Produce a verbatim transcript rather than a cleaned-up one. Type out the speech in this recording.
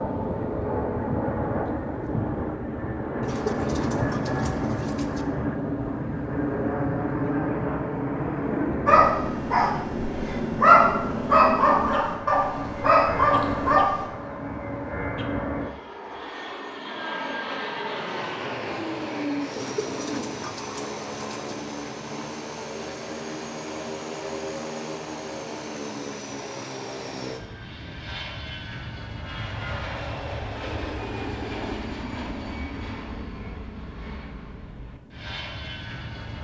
(no speech)